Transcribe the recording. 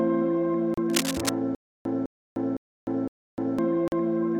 (no speech)